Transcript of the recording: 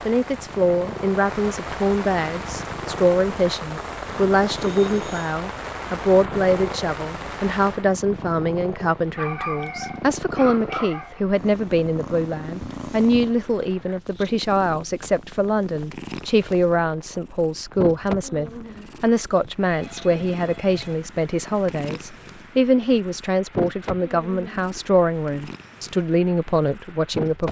Beneath its floor, in wrappings of torn bags, straw and fishing, were lashed a wooden plough, a broad-bladed shovel, and half a dozen farming and carpentering tools. As for Colin McKeith, who had never been in the Blue Land, and knew little even of the British Isles except for London, chiefly around St Paul's School, Hammersmith, and the Scotch manse where he had occasionally spent his holidays, even he was transported from the Government House drawing-room, stood leaning upon it, watching the performance.